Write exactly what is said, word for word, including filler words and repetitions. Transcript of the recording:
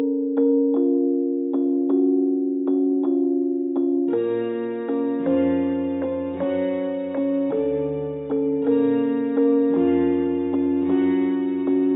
(no speech)